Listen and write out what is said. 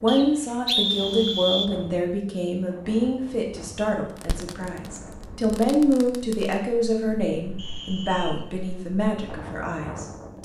One sought the gilded world, and there became a being fit to startle and surprise, till men moved to the echoes of her name and bowed beneath the magic of her eyes.